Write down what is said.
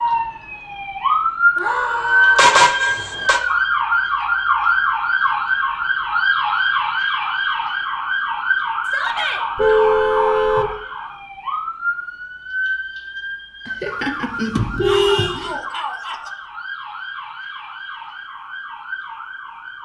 Stop it!